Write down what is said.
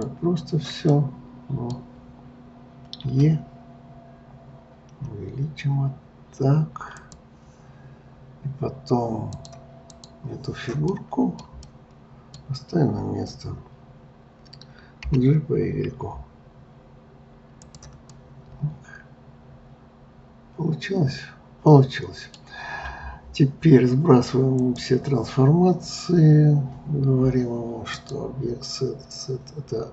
Просто все увеличим вот так. И потом эту фигурку поставим на место. G по Y. Получилось? Получилось. Теперь сбрасываем все трансформации. Говорим ему, что объект set это